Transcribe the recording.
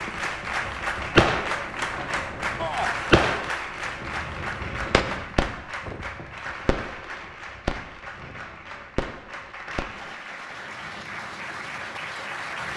(no speech)